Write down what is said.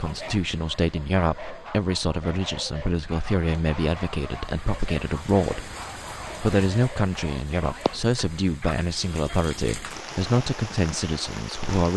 constitutional state in Europe, every sort of religious and political theory may be advocated and propagated abroad. For there is no country in Europe so subdued by any single authority as not to contain citizens who are